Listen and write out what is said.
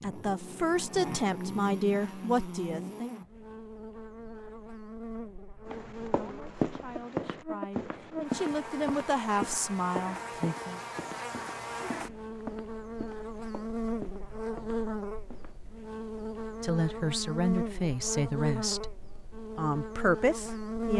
At the first attempt, my dear, what do you think? Childish pride, and she looked at him with a half smile. To let her surrendered face say the rest. On purpose?